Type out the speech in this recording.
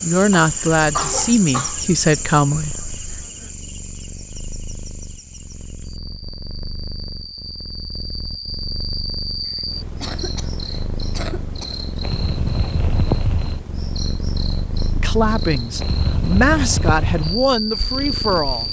"You're not glad to see me," he said calmly. Clappings. Mascot had won the free-for-all.